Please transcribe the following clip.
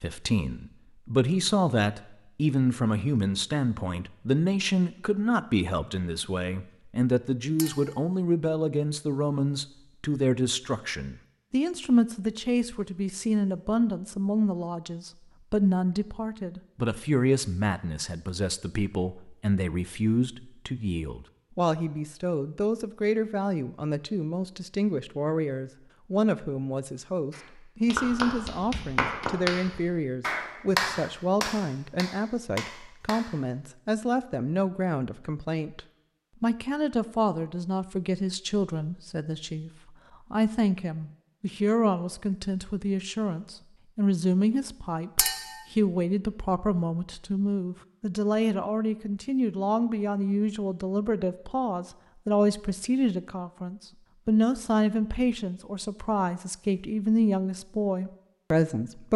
15. But he saw that, even from a human standpoint, the nation could not be helped in this way, and that the Jews would only rebel against the Romans to their destruction. The instruments of the chase were to be seen in abundance among the lodges, but none departed. But a furious madness had possessed the people, and they refused to yield. While he bestowed those of greater value on the 2 most distinguished warriors, one of whom was his host, he seasoned his offerings to their inferiors with such well-timed and apposite compliments as left them no ground of complaint. "My Canada father does not forget his children," said the chief. "I thank him." The Huron was content with the assurance, and resuming his pipe, he awaited the proper moment to move. The delay had already continued long beyond the usual deliberative pause that always preceded a conference, but no sign of impatience or surprise escaped even the youngest boy. Presence